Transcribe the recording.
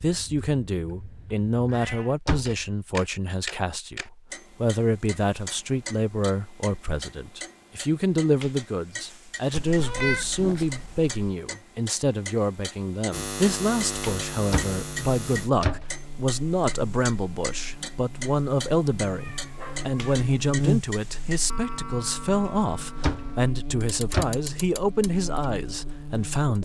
This you can do in no matter what position fortune has cast you, whether it be that of street laborer or president. If you can deliver the goods, editors will soon be begging you, instead of your begging them. This last bush, however, by good luck, was not a bramble bush, but one of elderberry, and when he jumped into it, his spectacles fell off, and to his surprise, he opened his eyes, and found